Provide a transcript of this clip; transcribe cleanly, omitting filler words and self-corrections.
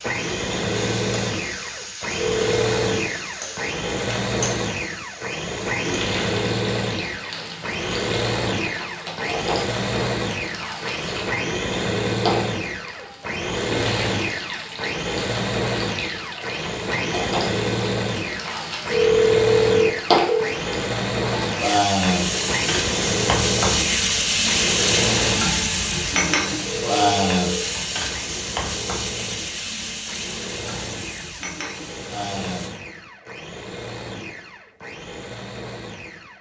(no speech)